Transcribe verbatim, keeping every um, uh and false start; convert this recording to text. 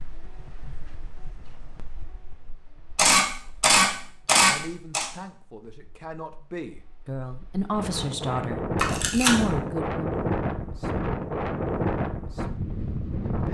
I'm even thankful that it cannot be. Girl, an officer's daughter. No more good woman.